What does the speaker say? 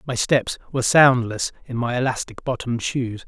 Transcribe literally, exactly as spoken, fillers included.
My steps were soundless in my elastic-bottomed shoes,